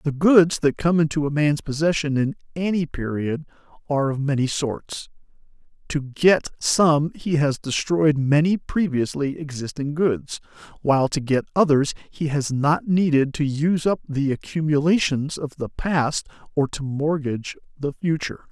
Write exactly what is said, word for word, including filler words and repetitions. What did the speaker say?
The goods that come into a man's possession in any period are of many sorts. To get some, he has destroyed many previously existing goods, while to get others, he has not needed to use up the accumulations of the past or to mortgage the future.